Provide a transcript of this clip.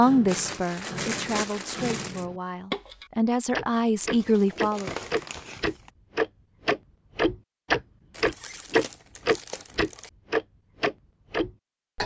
Along this spur it traveled straight for a while, and as her eyes eagerly followed,